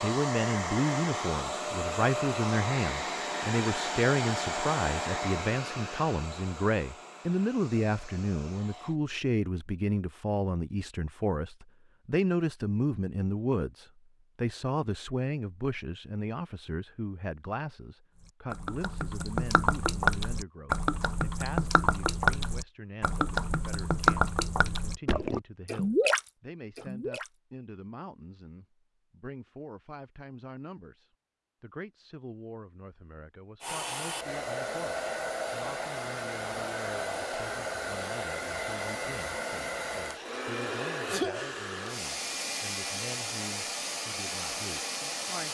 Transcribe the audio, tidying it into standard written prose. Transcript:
They were men in blue uniforms with rifles in their hands, and they were staring in surprise at the advancing columns in gray. In the middle of the afternoon, when the cool shade was beginning to fall on the eastern forest, they noticed a movement in the woods. They saw the swaying of bushes, and the officers, who had glasses, caught glimpses of the men moving in the undergrowth. They passed to the extreme western end of the Confederate camp and continued into the hills. They may send up into the mountains and bring 4 or 5 times our numbers. The Great Civil War of North America was fought mostly on the forest, and often when we are unaware of the presence of one another until we came. They were going to battle in the morning, and with men whom he did not hate.